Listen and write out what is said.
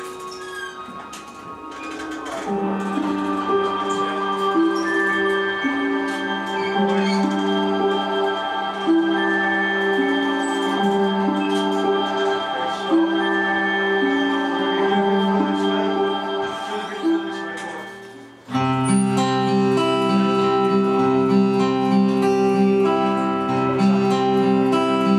(no speech)